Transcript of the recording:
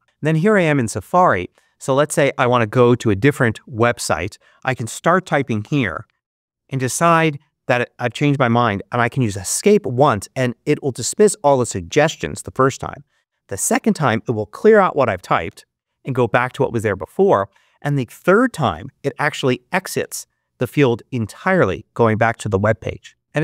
Then here I am in Safari. So let's say I want to go to a different website. I can start typing here and decide that I've changed my mind, and I can use escape once and it will dismiss all the suggestions the first time. The second time it will clear out what I've typed and go back to what was there before. And the third time it actually exits the field entirely, going back to the web page.